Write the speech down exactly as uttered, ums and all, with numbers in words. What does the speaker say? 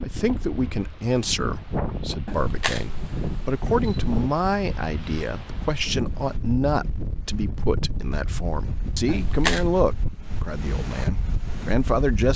"I think that we can answer," said Barbicane, "but according to my idea, the question ought not to be put in that form." "See, come here and look!" cried the old man. "Grandfather just